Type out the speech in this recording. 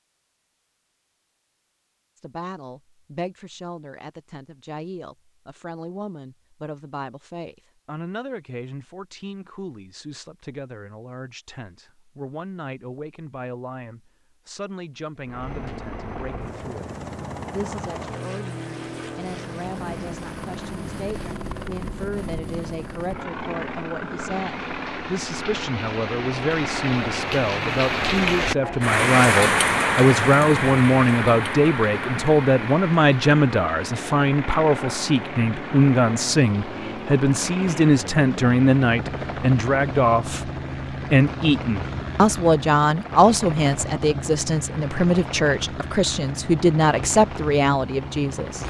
The battle begged for shelter at the tent of Jael, a friendly woman, but of the Bible faith. On another occasion, 14 coolies who slept together in a large tent were one night awakened by a lion suddenly jumping onto the tent and breaking through it. This is extraordinary, and as the rabbi does not question the statement, we infer that it is a correct report of what he said. This suspicion, however, was very soon dispelled. About 2 weeks after my arrival, I was roused one morning about daybreak and told that one of my jemadars, a fine, powerful Sikh named Ungan Singh, had been seized in his tent during the night and dragged off and eaten. Gospel of John also hints at the existence in the primitive church of Christians who did not accept the reality of Jesus.